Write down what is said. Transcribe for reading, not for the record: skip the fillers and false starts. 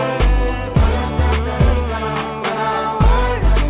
(no speech)